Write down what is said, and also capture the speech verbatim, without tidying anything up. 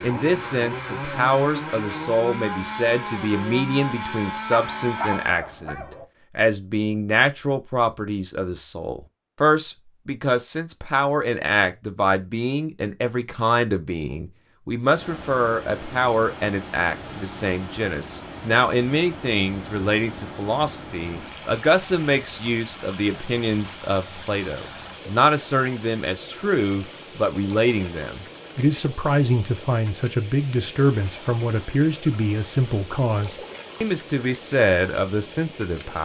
In this sense, the powers of the soul may be said to be a medium between substance and accident, as being natural properties of the soul. First, because since power and act divide being and every kind of being, we must refer a power and its act to the same genus. Now, in many things relating to philosophy, Augustine makes use of the opinions of Plato, not asserting them as true, but relating them. It is surprising to find such a big disturbance from what appears to be a simple cause. The same is to be said of the sensitive power.